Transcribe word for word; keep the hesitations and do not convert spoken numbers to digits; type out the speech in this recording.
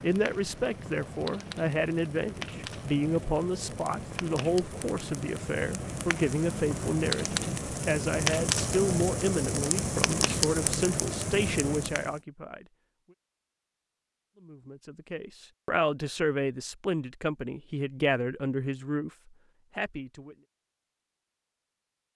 In that respect, therefore, I had an advantage, being upon the spot through the whole course of the affair, for giving a faithful narrative, as I had still more eminently from the sort of central station which I occupied, the movements of the case, proud to survey the splendid company he had gathered under his roof, happy to witness